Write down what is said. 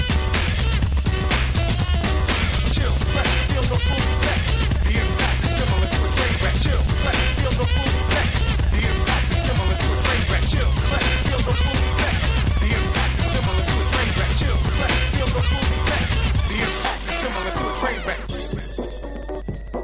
(no speech)